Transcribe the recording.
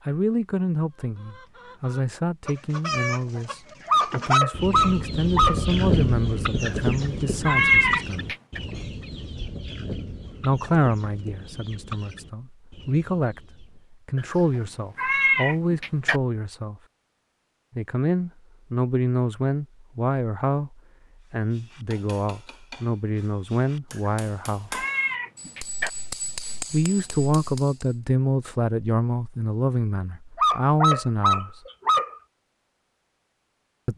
I really couldn't help thinking, as I sat taking in all this, that the misfortune extended to some other members of that family besides Mrs. Dunn. "Now, Clara, my dear," said Mr. Murdstone, "recollect. Control yourself. Always control yourself. They come in, nobody knows when, why, or how, and they go out. Nobody knows when, why, or how. We used to walk about that dim old flat at Yarmouth in a loving manner, hours and hours. But